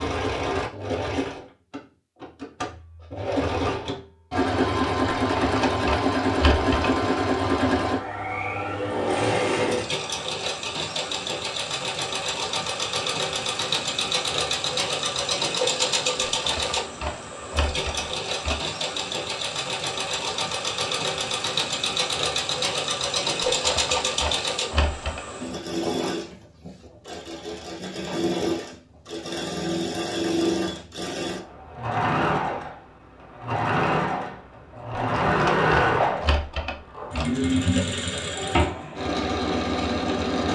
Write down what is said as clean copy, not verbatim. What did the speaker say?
(no speech)